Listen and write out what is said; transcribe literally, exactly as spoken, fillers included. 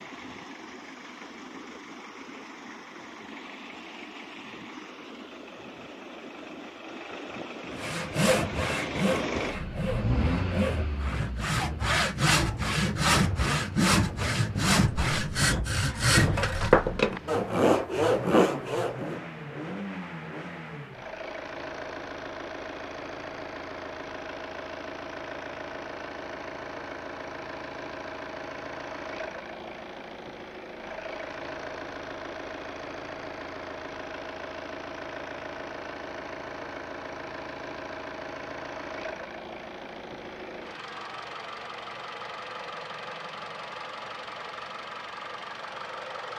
(no speech)